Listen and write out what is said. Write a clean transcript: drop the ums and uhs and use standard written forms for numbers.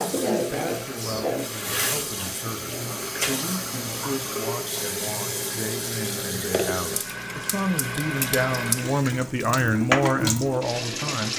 The sun is beating down, warming up the iron more and more all the time.